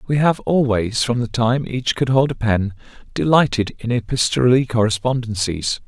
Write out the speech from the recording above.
We have always, from the time each could hold a pen, delighted in epistolary correspondencies.